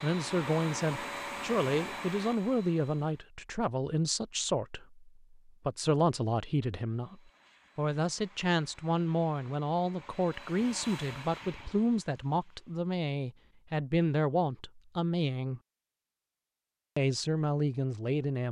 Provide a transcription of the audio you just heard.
And Sir Gawain said, Surely it is unworthy of a knight to travel in such sort. But Sir Launcelot heeded him not. For thus it chanced one morn, when all the court green-suited, but with plumes that mocked the May, had been their wont a Maying. Sir Maleagans laid in ambush